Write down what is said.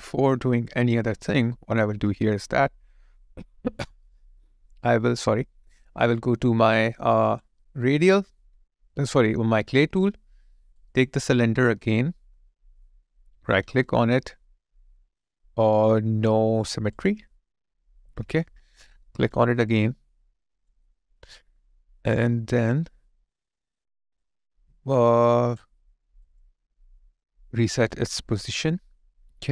before doing any other thing, what I will do here is that I will go to my my clay tool, take the cylinder again, right click on it, or no symmetry. Okay, click on it again, and then reset its position.